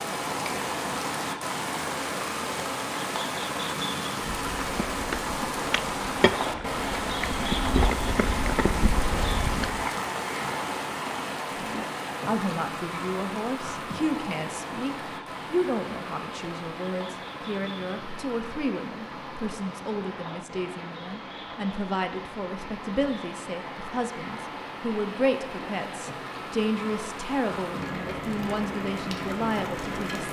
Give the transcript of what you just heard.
I will not give you a horse. You can't speak. You don't know how to choose your words. Here in Europe, 2 or 3 women, persons older than Miss Daisy Miller, and provided for respectability's sake with husbands, who were great for pets, dangerous, terrible women with whom one's relations were liable to take a